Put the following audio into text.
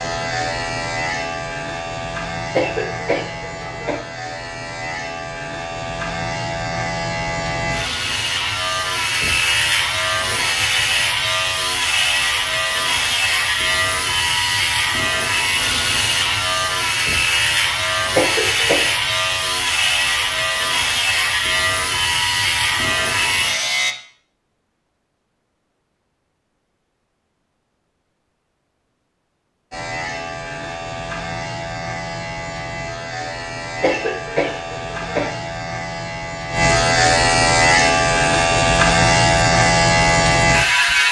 (no speech)